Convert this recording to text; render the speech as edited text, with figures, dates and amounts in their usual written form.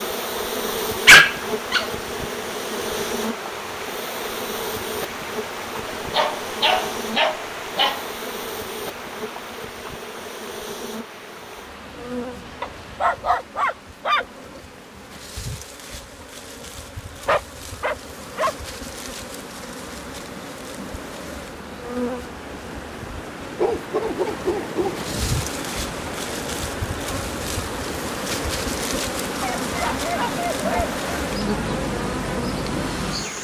(no speech)